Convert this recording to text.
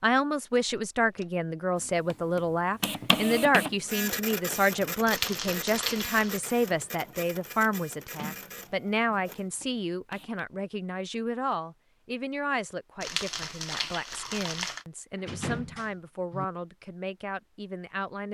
"I almost wish it was dark again," the girl said with a little laugh. "In the dark, you seem to me the Sergeant Blunt who came just in time to save us that day the farm was attacked. But now I can see you, I cannot recognize you at all. Even your eyes look quite different in that black skin." And it was some time before Ronald could make out even the outline